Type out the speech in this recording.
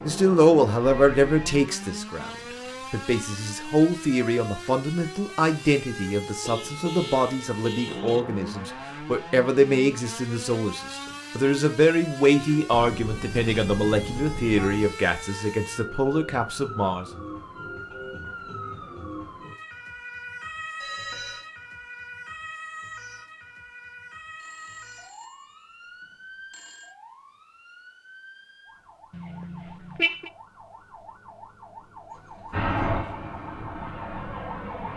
Mr. Lowell, however, never takes this ground, but bases his whole theory on the fundamental identity of the substance of the bodies of living organisms wherever they may exist in the solar system. But there is a very weighty argument depending on the molecular theory of gases against the polar caps of Mars.